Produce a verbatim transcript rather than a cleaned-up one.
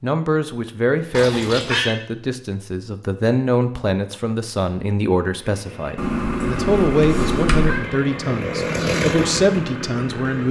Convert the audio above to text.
numbers which very fairly represent the distances of the then known planets from the Sun in the order specified. The total weight was one hundred thirty tons, of which seventy tons were in